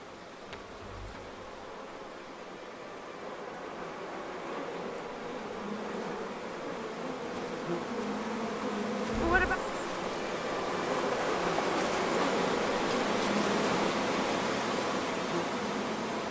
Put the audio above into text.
But what about?